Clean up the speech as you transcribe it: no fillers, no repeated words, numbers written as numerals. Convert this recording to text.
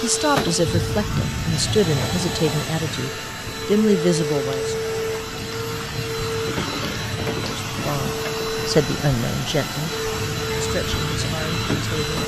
He stopped as if reflecting, and stood in a hesitating attitude, dimly visible by his said the unknown gently, stretching his arm to the table.